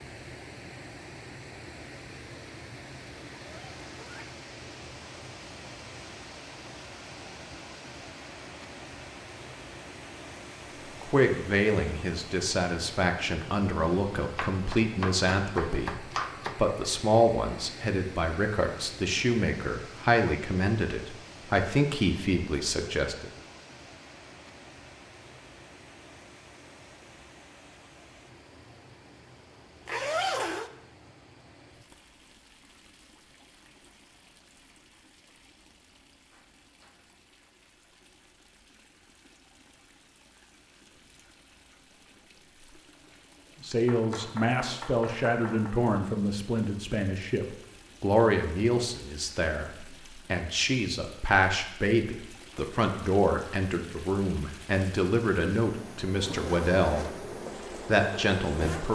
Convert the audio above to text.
Quig veiling his dissatisfaction under a look of complete misanthropy. But the small ones, headed by Rickards, the shoemaker, highly commended it. I think he feebly suggested. Sails, masts fell shattered and torn from the splendid Spanish ship. Gloria Nielsen is there, and she's a pash baby. The front door entered the room and delivered a note to Mr. Waddell. That gentleman